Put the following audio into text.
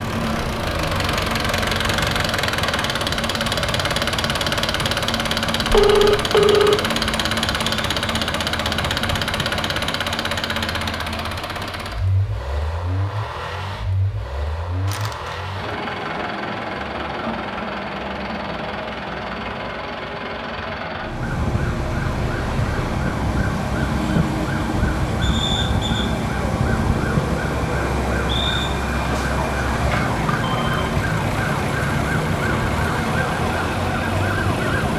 (no speech)